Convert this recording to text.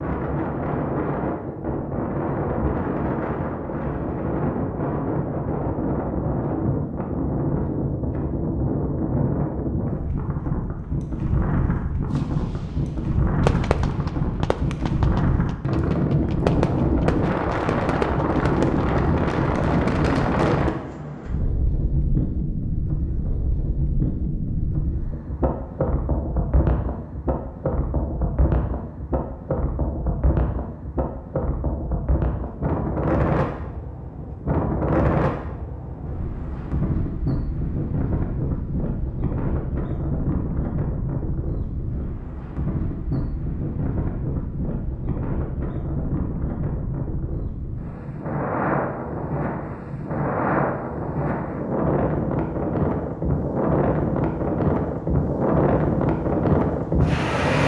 (no speech)